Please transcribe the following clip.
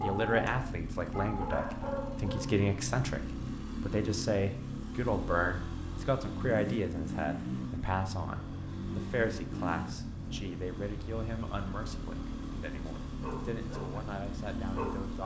the illiterate athletes like Langueduc think he's getting eccentric, but they just say, "Good old Byrne, he's got some queer ideas in his head," and pass on. The Pharisee class, gee, they ridicule him unmercifully anymore. Didn't until one night I sat down and dozed